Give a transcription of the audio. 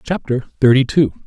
Chapter 32.